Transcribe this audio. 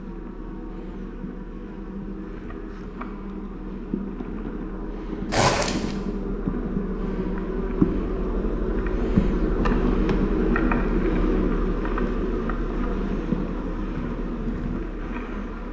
(no speech)